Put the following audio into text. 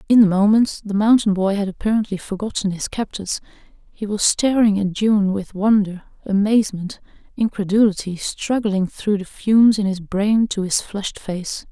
In the moment, the mountain boy had apparently forgotten his captors. He was staring at June with wonder, amazement, incredulity struggling through the fumes in his brain to his flushed face.